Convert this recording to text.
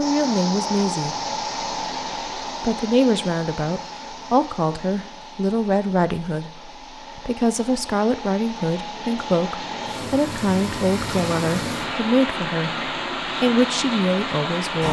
Her real name was Maisie, but the neighbors roundabout all called her Little Red Riding Hood, because of a scarlet riding hood and cloak that her kind old grandmother had made for her, and which she nearly always wore.